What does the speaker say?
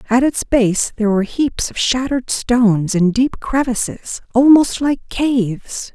At its base there were heaps of shattered stones and deep crevices, almost like caves.